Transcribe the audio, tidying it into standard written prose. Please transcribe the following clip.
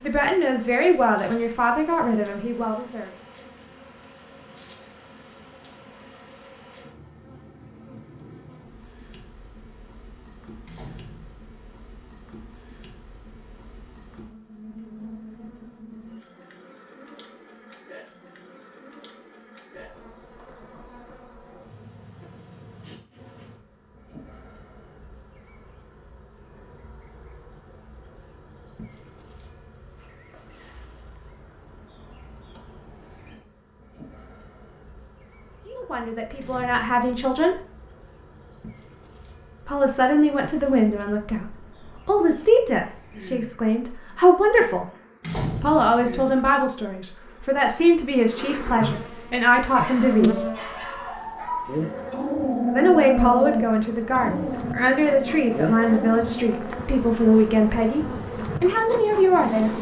The Breton knows very well that when your father got rid of him, he well deserved it. Do you wonder that people are not having children? Paula suddenly went to the window and looked out. "Oh, Lisita!" she exclaimed. "How wonderful!" Paula always told him Bible stories, for that seemed to be his chief pleasure, and I taught him to read. Then away Paula would go into the garden, or under the trees that lined the village street, people for the weekend, Peggy. "And how many of you are there?"